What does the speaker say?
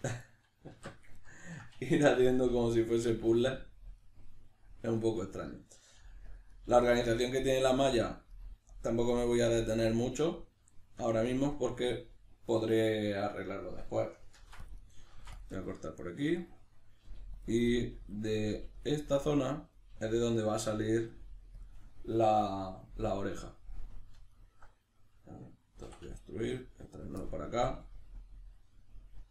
ir haciendo como si fuese puzzle es un poco extraño. La organización que tiene la malla tampoco me voy a detener mucho ahora mismo porque podré arreglarlo después. Voy a cortar por aquí y de esta zona es de donde va a salir la oreja. Entonces voy a destruir, voy a traerlo para acá